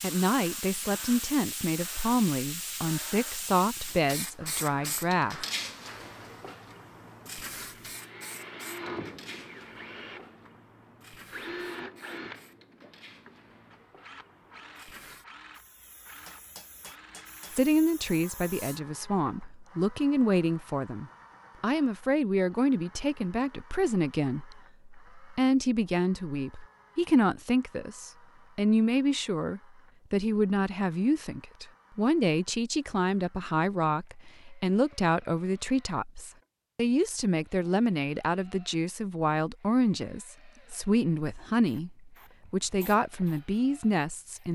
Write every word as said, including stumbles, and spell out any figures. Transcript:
At night, they slept in tents made of palm leaves on thick, soft beds of dried grass. Sitting in the trees by the edge of a swamp, looking and waiting for them. "I am afraid we are going to be taken back to prison again." And he began to weep. He cannot think this, and you may be sure that he would not have you think it. One day, Chee-Chee climbed up a high rock and looked out over the treetops. They used to make their lemonade out of the juice of wild oranges, sweetened with honey, which they got from the bees' nests in